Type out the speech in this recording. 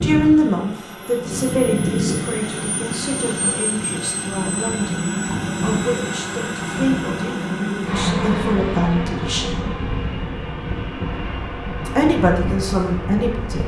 During the month, the disabilities created a considerable interest throughout London, of which Dr. Fleabody reached the full advantage. Anybody can summon anybody.